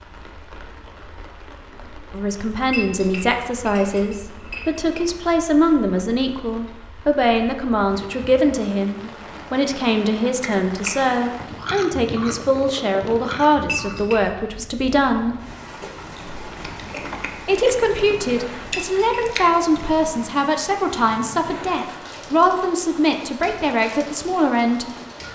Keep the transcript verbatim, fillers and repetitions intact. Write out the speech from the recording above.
or his companions in these exercises, but took his place among them as an equal, obeying the commands which were given to him when it came to his turn to serve, and taking his full share of all the hardest of the work which was to be done. It is computed that eleven thousand persons have at several times suffered death rather than submit to break their eggs at the smaller end.